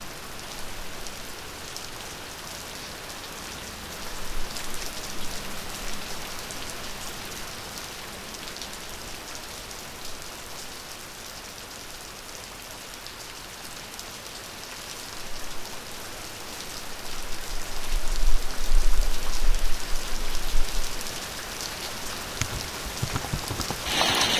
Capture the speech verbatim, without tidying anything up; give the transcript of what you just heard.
You